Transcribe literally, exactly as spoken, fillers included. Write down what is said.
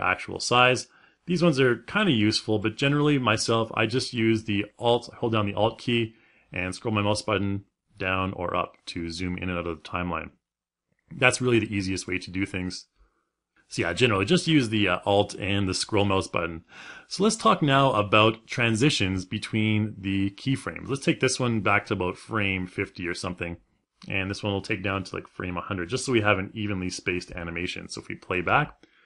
actual size. These ones are kind of useful, but generally myself, I just use the Alt, hold down the Alt key and scroll my mouse button down or up to zoom in and out of the timeline. That's really the easiest way to do things. So yeah, generally just use the uh, Alt and the scroll mouse button. So let's talk now about transitions between the keyframes. Let's take this one back to about frame fifty or something. And this one will take down to like frame one hundred, just so we have an evenly spaced animation. So if we play back,